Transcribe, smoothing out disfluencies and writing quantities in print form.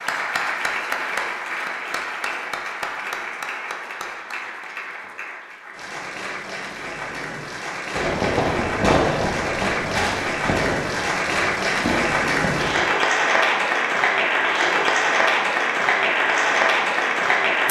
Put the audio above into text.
(no speech)